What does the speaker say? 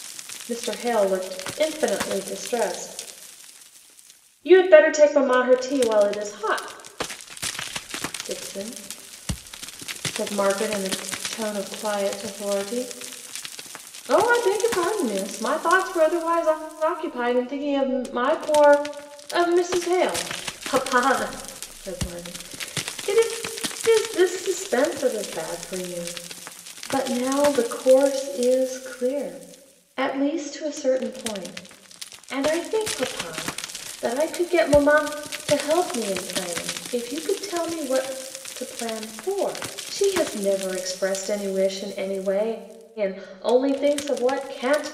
Mr. Hale looked infinitely distressed. "You had better take Mamma her tea while it is hot, Dixon," said Margaret in a tone of quiet authority. "Oh, I beg your pardon, miss. My thoughts were otherwise occupied in thinking of my poor... of Mrs. Hale." "Papa," said Margaret, "it is this suspense that is bad for you. But now the course is clear, at least to a certain point. And I think, Papa, that I could get Mamma to help me in planning, if you could tell me what to plan for. She has never expressed any wish in any way, and only thinks of what can't